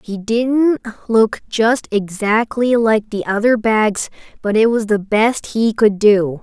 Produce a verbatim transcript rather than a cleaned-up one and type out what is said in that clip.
He didn't look just exactly like the other bags, but it was the best he could do.